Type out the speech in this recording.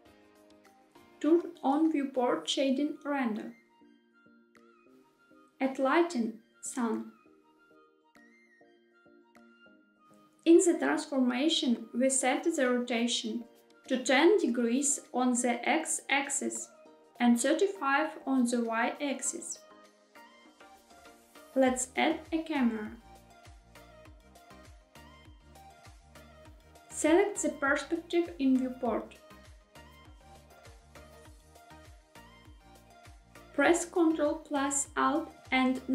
Turn on viewport shading render. Add lighting, sun. In the transformation, we set the rotation to 10 degrees on the x-axis and 35 on the y-axis. Let's add a camera. Select the perspective in viewport. Press Ctrl+Alt and